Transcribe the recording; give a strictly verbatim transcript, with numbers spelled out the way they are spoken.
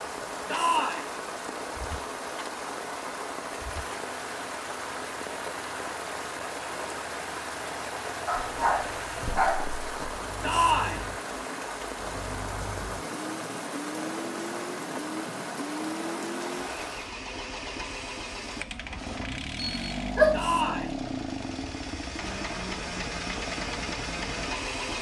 (no speech)